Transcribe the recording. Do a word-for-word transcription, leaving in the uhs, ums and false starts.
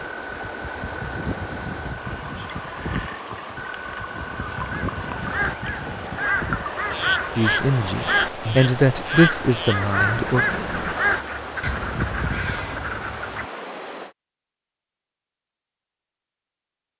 these images, and that this is the mind or